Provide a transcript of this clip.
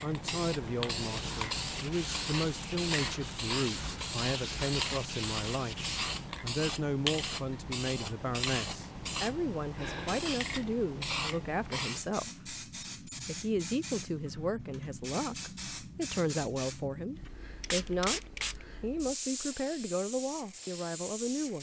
I'm tired of the old master. He was the most ill-natured brute I ever came across in my life, and there's no more fun to be made of the Baroness. Everyone has quite enough to do to look after himself. If he is equal to his work and has luck, it turns out well for him. If not, he must be prepared to go to the wall, the arrival of a new one.